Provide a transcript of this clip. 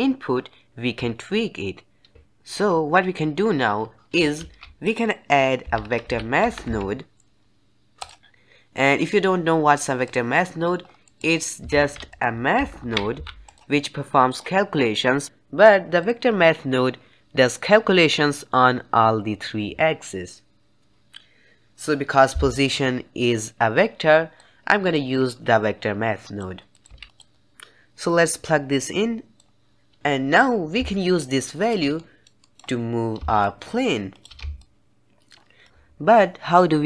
input, we can tweak it. So what we can do now is we can add a vector math node. And if you don't know what's a vector math node, it's just a math node which performs calculations, but the vector math node does calculations on all the 3 axes. So because position is a vector, I'm going to use the vector math node. So let's plug this in, and now we can use this value to move our plane. But how do